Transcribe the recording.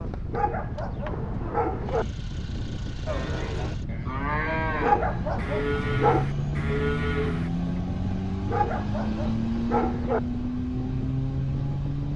(no speech)